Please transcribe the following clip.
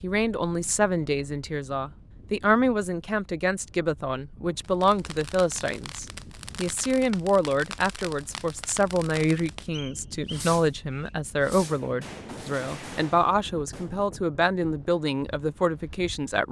He reigned only 7 days in Tirzah. The army was encamped against Gibbethon, which belonged to the Philistines. The Assyrian warlord afterwards forced several Nairi kings to acknowledge him as their overlord, Israel, and Baasha was compelled to abandon the building of the fortifications at